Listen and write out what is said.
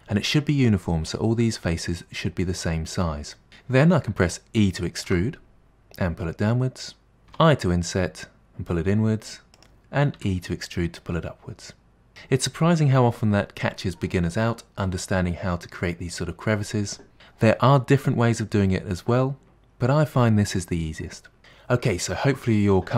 and it should be uniform, so all these faces should be the same size. Then I can press E to extrude and pull it downwards, I to inset and pull it inwards, and E to extrude to pull it upwards. It's surprising how often that catches beginners out understanding how to create these sort of crevices. There are different ways of doing it as well, but I find this is the easiest. Okay, so hopefully you're